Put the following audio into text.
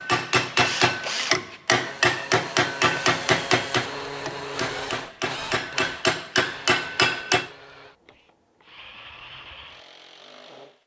(no speech)